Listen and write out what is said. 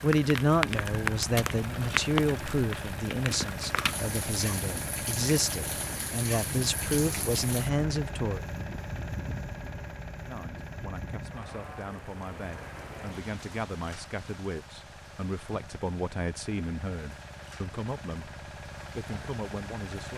What he did not know was that the material proof of the innocence of the fazender existed, and that this proof was in the hands of Tori. When I cast myself down upon my bed and began to gather my scattered wits and reflect upon what I had seen and heard. They can come up when one is asleep.